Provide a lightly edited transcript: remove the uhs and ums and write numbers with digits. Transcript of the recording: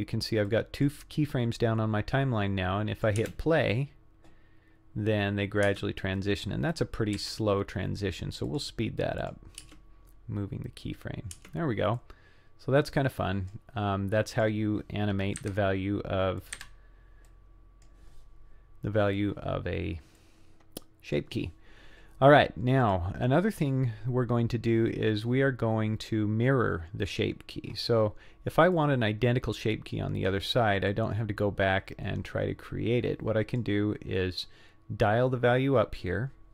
You can see I've got 2 keyframes down on my timeline now, and if I hit play, then they gradually transition, and that's a pretty slow transition, so we'll speed that up, moving the keyframe. There we go. So that's kind of fun. That's how you animate the value of a shape key. All right, now another thing we're going to do is we are going to mirror the shape key. So if I want an identical shape key on the other side, I don't have to go back and try to create it. What I can do is dial the value up here,